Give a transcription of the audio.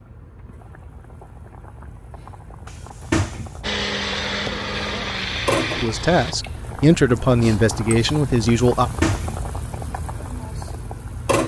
His task. He entered upon the investigation with his usual